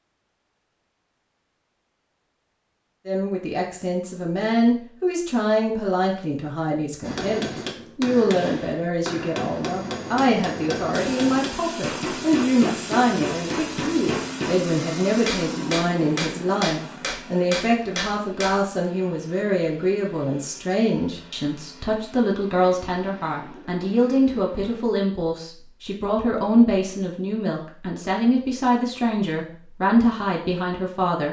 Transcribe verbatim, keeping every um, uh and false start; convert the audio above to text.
them with the accents of a man who is trying politely to hide his contempt. You'll learn better as you get older. I have the authority in my pocket, and you must sign it, and quick too." Edwin had never tasted wine in his life, and the effect of half a glass on him was very agreeable and strange. Patience touched the little girl's tender heart, and yielding to a pitiful impulse, she brought her own basin of new milk, and setting it beside the stranger, ran to hide behind her father.